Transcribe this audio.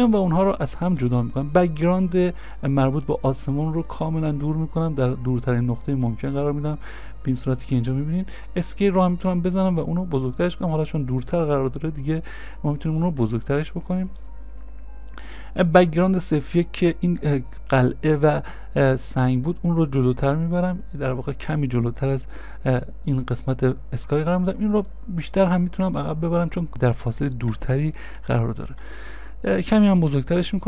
و اونها رو از هم جدا میکنم. بک‌گراند مربوط به آسمون رو کاملا دور میکنم، در دورترین نقطه ممکن قرار میدم به این صورتی که اینجا میبینین. اسکیل رو هم میتونم بزنم و اونو بزرگترش کنم. حالا چون دورتر قرار داره دیگه ما میتونیم اونو بزرگترش بکنیم. بک‌گراند صفریه که این قلعه و سنگ بود اون رو جلوتر میبرم، در واقع کمی جلوتر از این قسمت اسکای قرار میدم. این رو بیشتر هم میتونم عقب ببرم چون در فاصله دورتری قرار داره. کمی هم بزرگترش میکنم.